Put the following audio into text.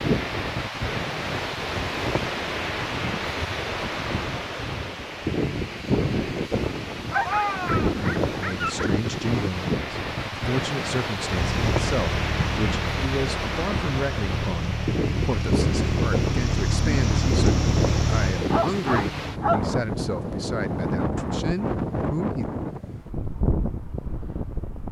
Strange jingling noise. Fortunate circumstance in itself, which he was far from reckoning upon. Porthos's heart began to expand as he said, "I am hungry." He sat himself beside Madame Truchen, whom he